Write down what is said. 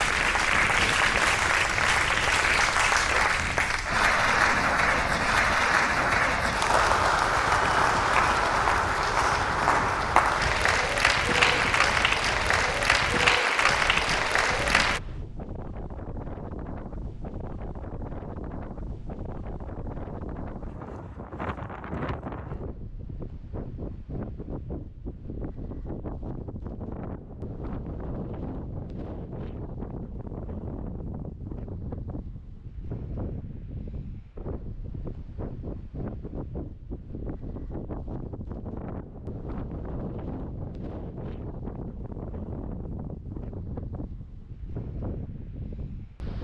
(no speech)